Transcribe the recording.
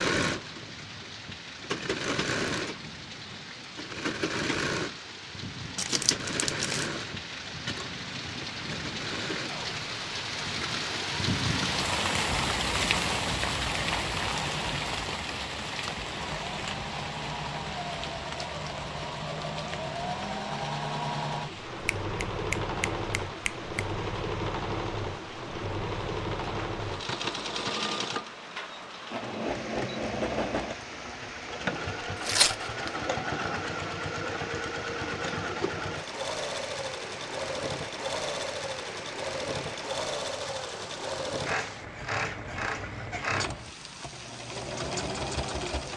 (no speech)